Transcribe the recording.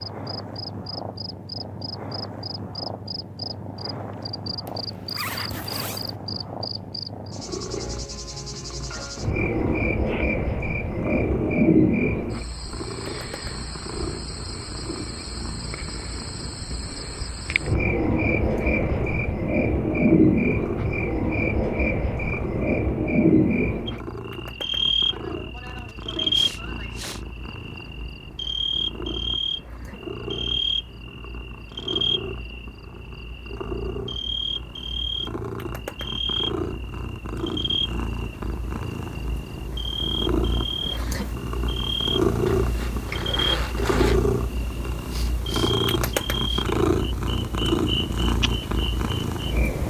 (no speech)